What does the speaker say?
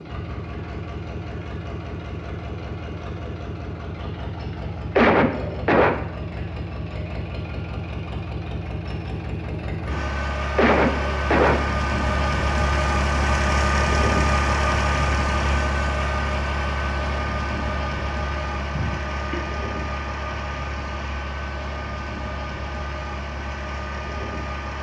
(no speech)